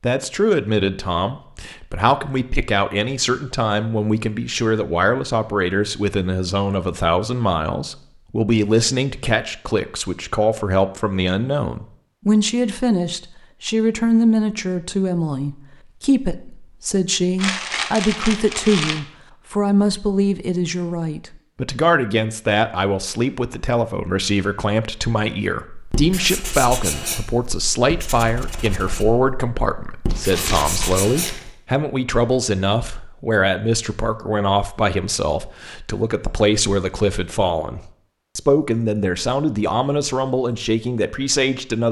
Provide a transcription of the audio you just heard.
That's true, admitted Tom. But how can we pick out any certain time when we can be sure that wireless operators within a zone of 1,000 miles will be listening to catch clicks which call for help from the unknown? When she had finished, she returned the miniature to Emily. "Keep it," said she. "I bequeath it to you, for I must believe it is your right. But to guard against that, I will sleep with the telephone receiver clamped to my ear." "Steamship Falcon reports a slight fire in her forward compartment," said Tom slowly. "Haven't we troubles enough?" Whereat Mr. Parker went off by himself to look at the place where the cliff had fallen. Spoke, and then there sounded the ominous rumble and shaking that presaged another